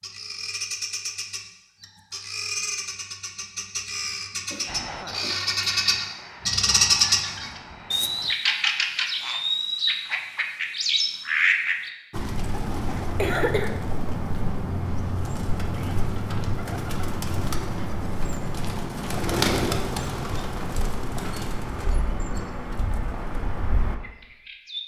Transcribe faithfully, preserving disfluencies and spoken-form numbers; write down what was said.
(no speech)